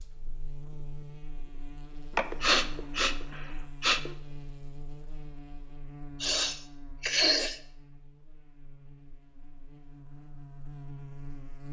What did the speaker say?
(no speech)